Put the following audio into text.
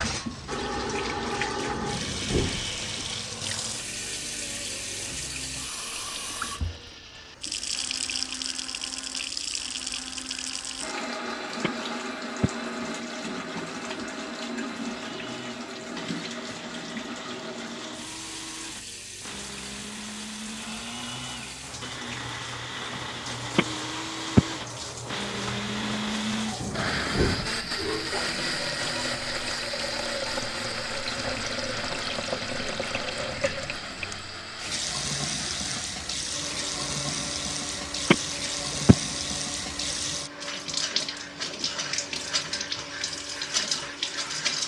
(no speech)